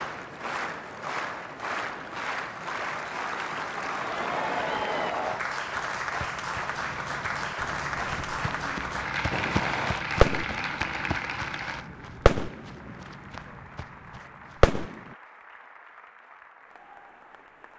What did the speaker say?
(no speech)